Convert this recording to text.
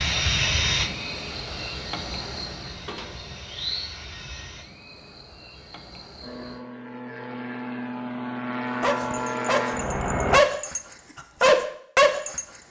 (no speech)